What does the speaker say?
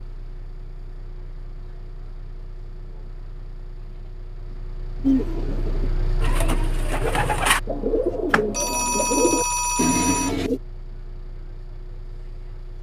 (no speech)